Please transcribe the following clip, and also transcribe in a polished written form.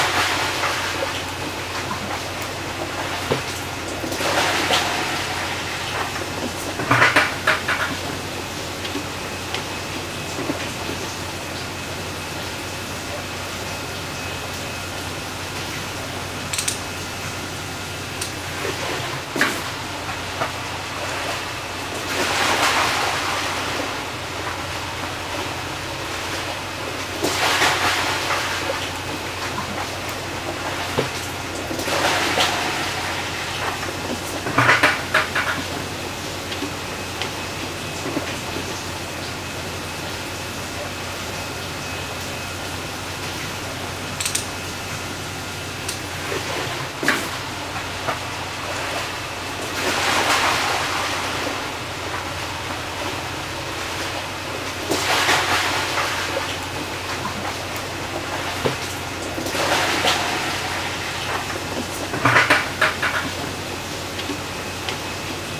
(no speech)